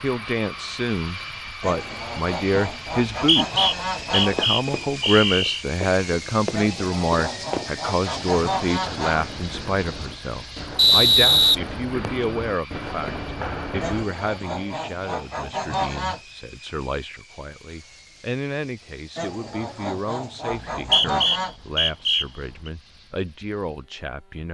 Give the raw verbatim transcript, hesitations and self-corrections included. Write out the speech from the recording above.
He'll dance soon, but, my dear, his boots, and the comical grimace that had accompanied the remark had caused Dorothy to laugh in spite of herself. I doubt if you would be aware of the fact if we were having you shadowed, Mister Dean, said Sir Leicester quietly, and in any case it would be for your own safety, sir, laughed Sir Bridgman. A dear old chap, you know.